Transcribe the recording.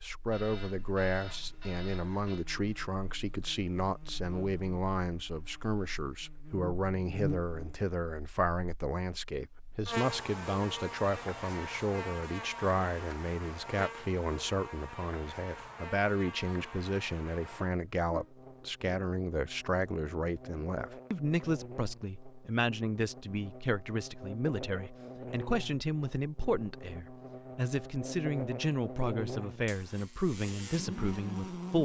spread over the grass, and in among the tree trunks he could see knots and waving lines of skirmishers who were running hither and thither and firing at the landscape. His musket bounced a trifle from his shoulder at each stride and made his cap feel uncertain upon his head. A battery changed position at a frantic gallop, scattering the stragglers right and left. Nicholas brusquely, imagining this to be characteristically military, and questioned him with an important air, as if considering the general progress of affairs and approving and disapproving with full